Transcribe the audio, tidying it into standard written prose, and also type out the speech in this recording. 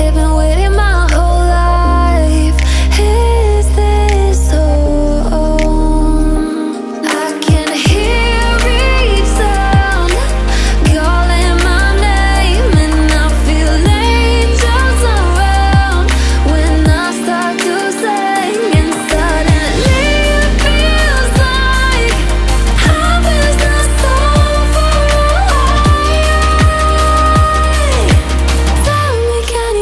I've been waiting my whole life. Is this home? I can hear each sound calling my name, and I feel angels around when I start to sing. And suddenly it feels like I'm in the soul for a while. Tell me, can you